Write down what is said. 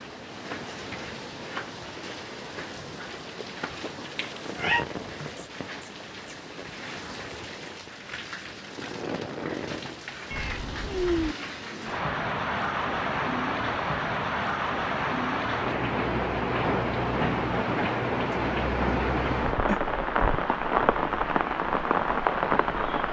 (no speech)